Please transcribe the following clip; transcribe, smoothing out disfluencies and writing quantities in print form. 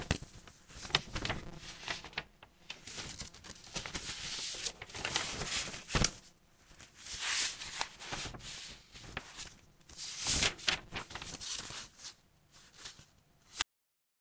(no speech)